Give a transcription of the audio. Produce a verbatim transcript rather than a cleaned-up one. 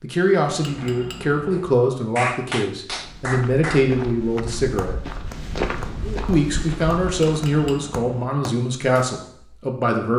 The curiosity dealer carefully closed and locked the case, and then meditatively rolled a cigarette. In weeks, we found ourselves near what is called Montezuma's Castle, up by the